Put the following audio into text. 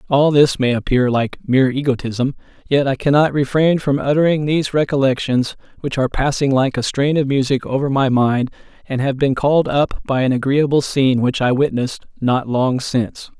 All this may appear like mere egotism, yet I cannot refrain from uttering these recollections, which are passing like a strain of music over my mind, and have been called up by an agreeable scene which I witnessed not long since.